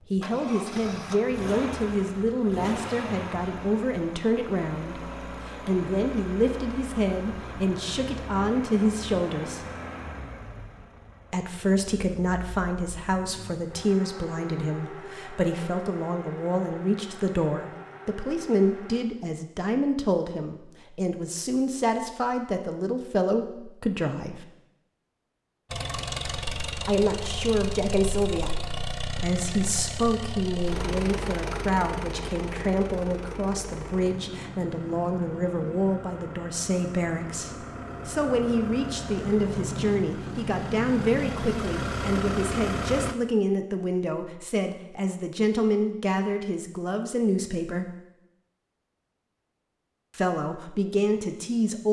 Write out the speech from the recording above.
He held his head very low till his little master had got it over and turned it round. And then he lifted his head and shook it on to his shoulders. At first he could not find his house, for the tears blinded him, but he felt along the wall and reached the door. The policeman did as Diamond told him, and was soon satisfied that the little fellow could drive. "I am not sure of Jack and Sylvia." As he spoke, he made way for a crowd which came trampling across the bridge and along the river wall by the D'Orsay barracks. So when he reached the end of his journey, he got down very quickly, and with his head just looking in at the window, said, as the gentleman gathered his gloves and newspaper, fellow began to tease